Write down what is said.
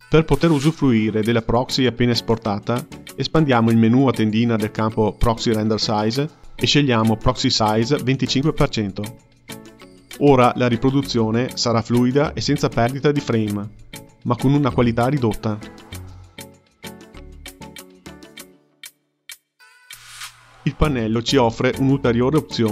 Per poter usufruire della proxy appena esportata, espandiamo il menu a tendina del campo Proxy Render Size e scegliamo Proxy Size 25%. Ora la riproduzione sarà fluida e senza perdita di frame, ma con una qualità ridotta. Il pannello ci offre un'ulteriore opzione